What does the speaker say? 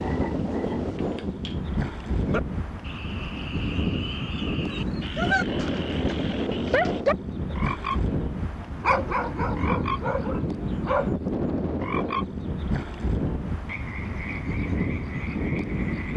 (no speech)